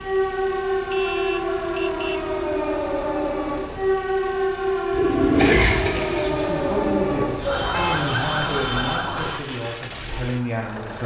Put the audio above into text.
Yes, before we begin, I have a massive curiosity killing me animal